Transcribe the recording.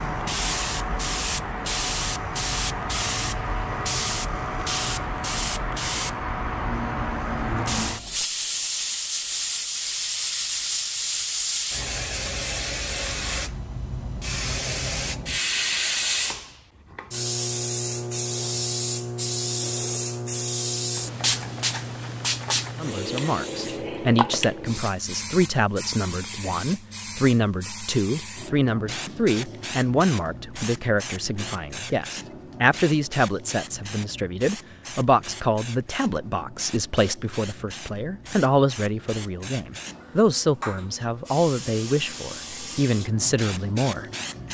Numbers are marks, and each set comprises 3 tablets numbered 1, 3 numbered 2, 3 numbered 3, and 1 marked with a character signifying a guest. After these tablet sets have been distributed, a box called the tablet box is placed before the first player, and all is ready for the real game. Those silkworms have all that they wish for, even considerably more.